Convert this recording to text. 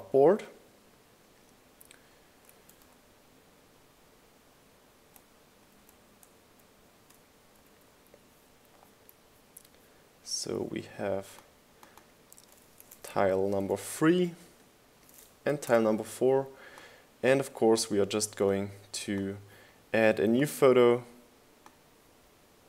board. So we have tile number 3 and tile number 4, and of course we are just going to add a new photo